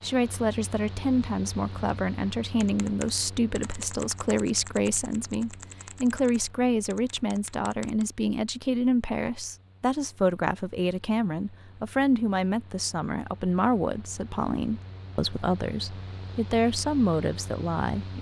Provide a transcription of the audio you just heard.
She writes letters that are 10 times more clever and entertaining than those stupid epistles Clarice Gray sends me. And Clarice Gray is a rich man's daughter and is being educated in Paris. That is a photograph of Ada Cameron, a friend whom I met this summer up in Marwood, said Pauline. As with others, yet there are some motives that lie